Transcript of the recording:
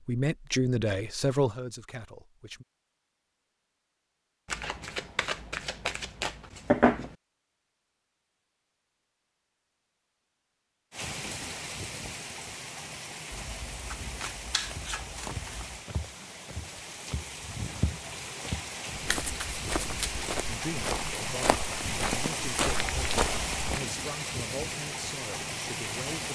We met during the day several herds of cattle, which